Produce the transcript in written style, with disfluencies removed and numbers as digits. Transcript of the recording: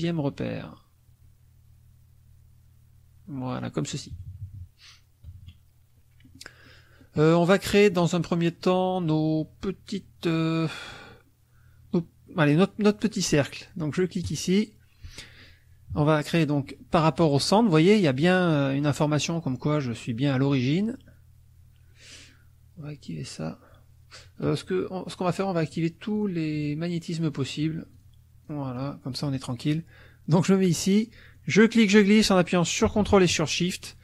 10e repère. Voilà, comme ceci. On va créer dans un premier temps nos petites... allez, notre petit cercle. Donc je clique ici. On va créer donc par rapport au centre. Vous voyez, il y a bien une information comme quoi je suis bien à l'origine. On va activer ça. Ce qu'on va faire, on va activer tous les magnétismes possibles. Voilà, comme ça on est tranquille. Donc je me mets ici. Je clique, je glisse en appuyant sur CTRL et sur SHIFT.